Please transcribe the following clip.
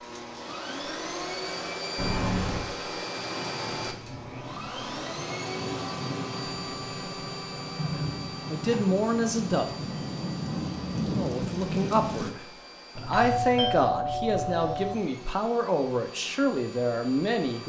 I did mourn as a dove. Oh, with looking upward. But I thank God, he has now given me power over it. Surely there are many